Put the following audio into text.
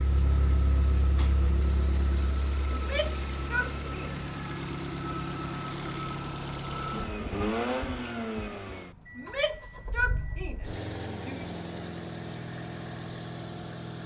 Mr. Penis.